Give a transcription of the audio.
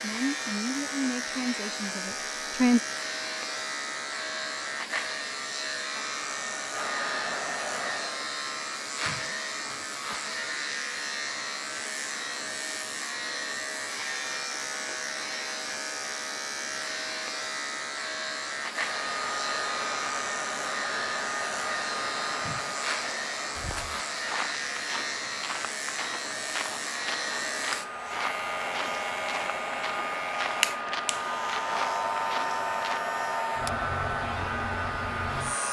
Men immediately make translations of it.